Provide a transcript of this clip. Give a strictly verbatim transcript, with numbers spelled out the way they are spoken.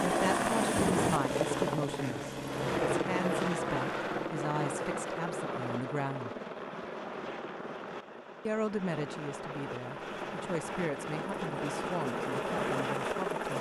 At that part of his life he stood motionless, his hands in his back, his eyes fixed absently on the ground. Piero de' Medici is to be there, which way spirits may happen to be swamped in the cabin of